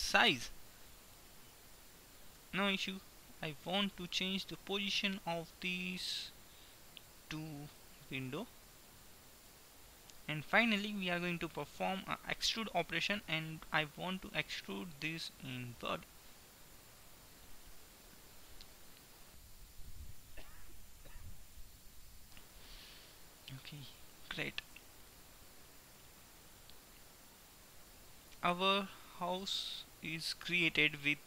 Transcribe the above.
size. No issue. I want to change the position of these two window. And finally we are going to perform an extrude operation, and I want to extrude this in body. Okay, great. Our house is created with